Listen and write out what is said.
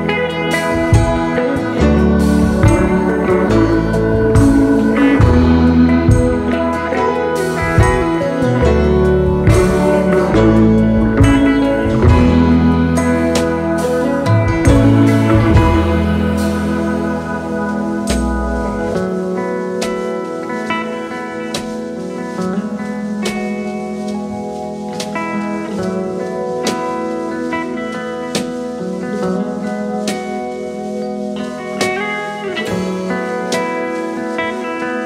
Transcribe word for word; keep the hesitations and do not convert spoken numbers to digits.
(no speech)